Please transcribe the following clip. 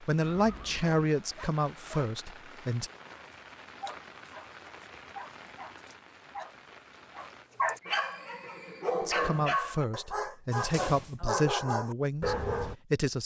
when the light chariots come out first, and take up a position on the wings, it is a